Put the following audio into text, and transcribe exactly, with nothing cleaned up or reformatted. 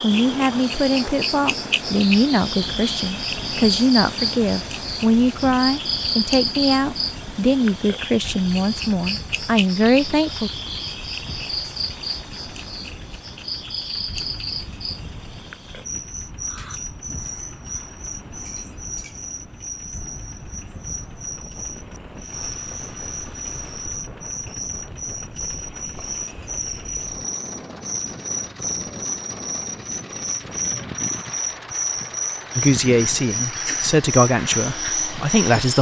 When you have me put in pitfall, then you not good Christian, 'cause you not forgive. When you cry and take me out, then you good Christian once more. I am very thankful. Gousier, seeing, said to Gargantua, I think that is the